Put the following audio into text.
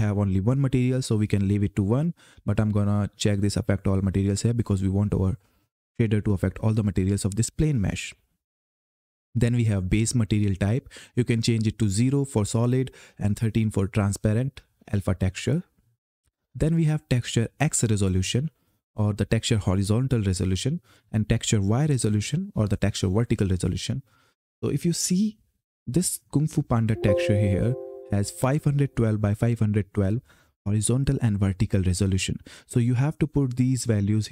have only one material, so we can leave it to 1, but I'm gonna check this affect all materials here because we want our shader to affect all the materials of this plane mesh. Then we have base material type. You can change it to 0 for solid and 13 for transparent alpha texture. Then we have texture X resolution or the texture horizontal resolution, and texture Y resolution or the texture vertical resolution. So if you see this Kung Fu Panda texture here has 512 by 512 horizontal and vertical resolution. So you have to put these values